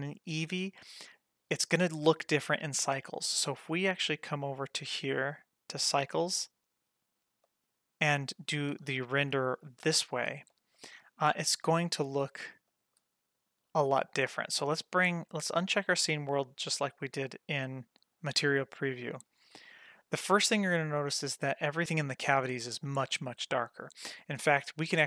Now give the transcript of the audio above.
in Eevee, it's going to look different in cycles. So if we actually come over to here to cycles and do the render this way, it's going to look a lot different. So let's uncheck our scene world just like we did in Material Preview. The first thing you're going to notice is that everything in the cavities is much, much darker. In fact, we can